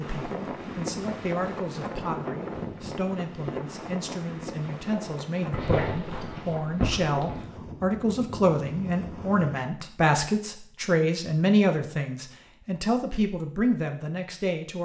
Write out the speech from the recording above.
and select the articles of pottery, stone implements, instruments, and utensils made of bone, horn, shell, articles of clothing and ornament, baskets, trays, and many other things, and tell the people to bring them the next day to